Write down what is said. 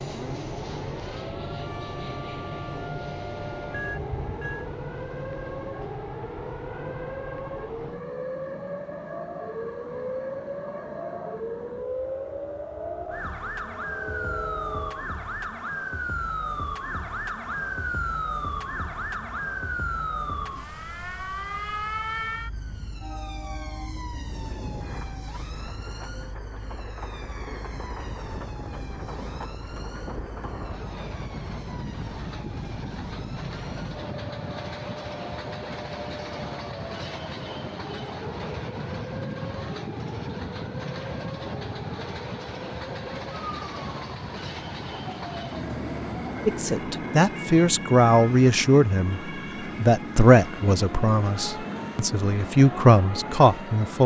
Fix it. That fierce growl reassured him. That threat was a promise. A few crumbs caught in the